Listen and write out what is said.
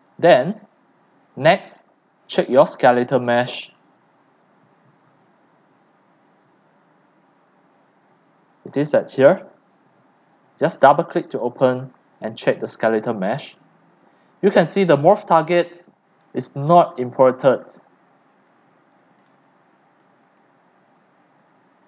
Then, next, check your skeletal mesh. It is at here. Just double click to open and check the skeletal mesh. You can see the morph target is not imported.